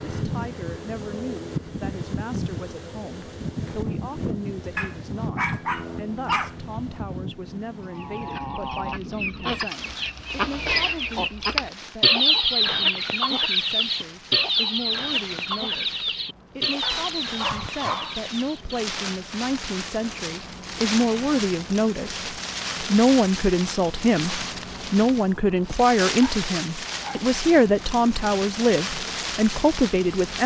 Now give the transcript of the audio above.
Tiger never knew that his master was at home, though he often knew that he was not, and thus Tom Towers was never invaded but by his own consent. It may probably be said that no place in this 19th century is more worthy of notice. It may probably be said that no place in this 19th century is more worthy of notice. No one could insult him. No one could inquire into him. It was here that Tom Towers lived, and cultivated with